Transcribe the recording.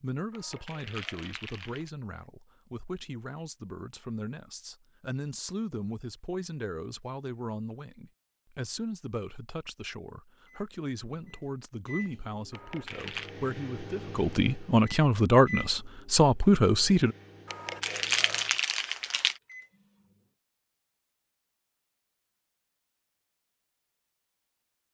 Minerva supplied Hercules with a brazen rattle, with which he roused the birds from their nests, and then slew them with his poisoned arrows while they were on the wing. As soon as the boat had touched the shore, Hercules went towards the gloomy palace of Pluto, where he with difficulty, on account of the darkness, saw Pluto seated